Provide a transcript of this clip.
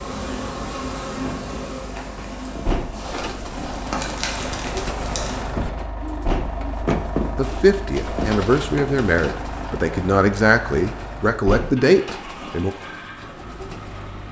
The 50th anniversary of their marriage, but they could not exactly recollect the date.